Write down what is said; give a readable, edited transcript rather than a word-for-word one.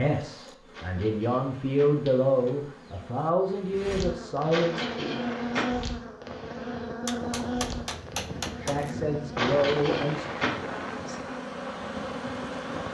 Yes, and in yon field below, 1,000 years of silence, track scents glow and